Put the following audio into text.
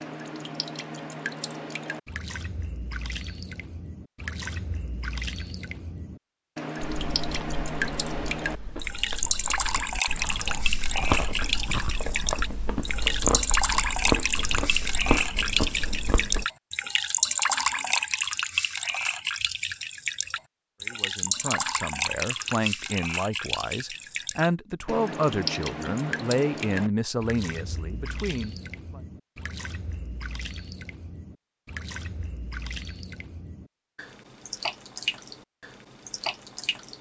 Was in front somewhere, flanked in likewise, and the 12 other children lay in miscellaneously between.